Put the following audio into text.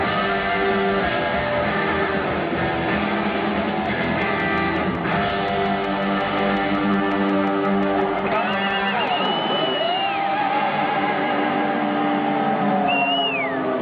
(no speech)